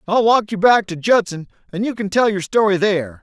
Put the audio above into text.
I'll walk you back to Judson, and you can tell your story there.